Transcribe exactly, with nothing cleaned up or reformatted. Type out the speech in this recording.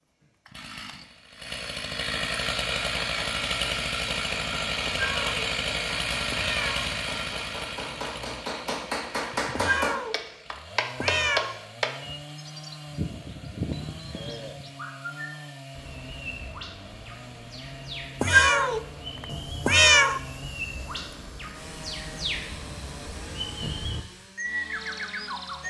(no speech)